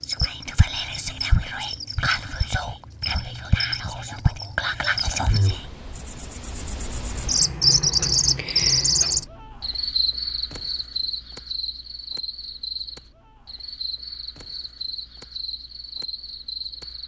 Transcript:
(no speech)